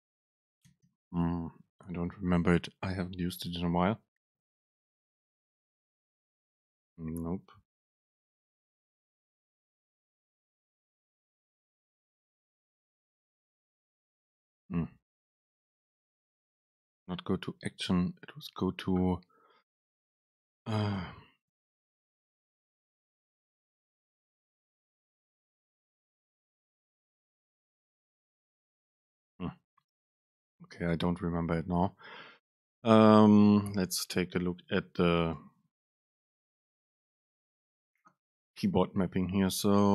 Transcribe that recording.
I don't remember it. I haven't used it in a while. Nope. Not go to action. It was go to Okay, I don't remember it now. Let's take a look at the keyboard mapping here. So